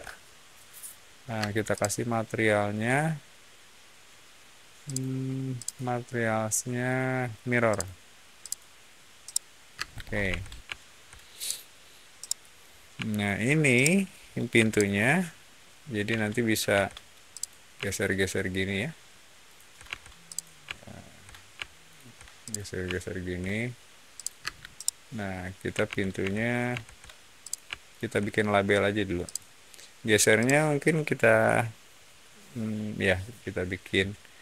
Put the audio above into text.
Nah, kita kasih materialnya. Materialnya mirror. Oke. Nah, ini pintunya. Jadi nanti bisa geser-geser gini ya. Geser-geser gini. Nah, kita pintunya kita bikin label aja dulu. Gesernya mungkin kita kita bikin